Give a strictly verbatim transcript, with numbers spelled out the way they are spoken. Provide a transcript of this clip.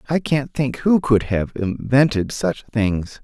I can't think who could have invented such things.